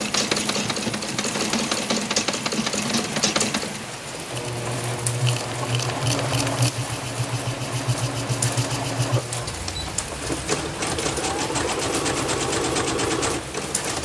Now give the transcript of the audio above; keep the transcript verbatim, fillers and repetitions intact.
(no speech)